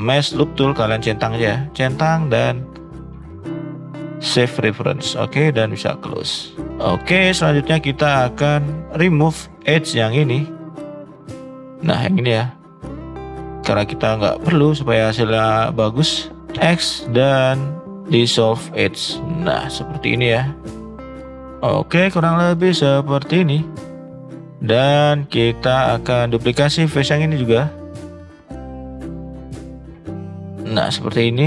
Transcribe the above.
Mash loop tool kalian centang aja, centang dan save reference. Oke, dan bisa close. Oke, selanjutnya kita akan remove edge yang ini. Nah, yang ini ya, karena kita nggak perlu supaya hasilnya bagus. X dan dissolve edge. Nah, seperti ini ya. Oke, kurang lebih seperti ini. Dan kita akan duplikasi face yang ini juga. Nah, seperti ini.